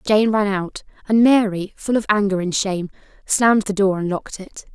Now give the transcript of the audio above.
Jane ran out, and Mary, full of anger and shame, slammed the door and locked it.